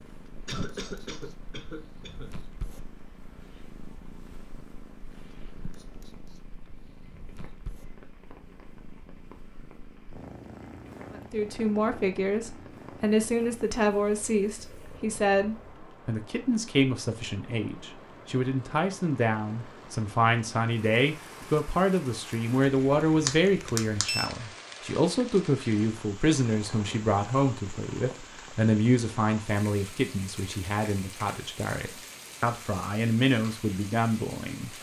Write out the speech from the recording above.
Through 2 more figures, and as soon as the tabors ceased, he said, "When the kittens came of sufficient age, she would entice them down, some fine sunny day, to a part of the stream where the water was very clear and shallow. She also took a few youthful prisoners whom she brought home to play with, and amuse a fine family of kittens which she had in the cottage garret. Out fry and minnows would be gun blowing,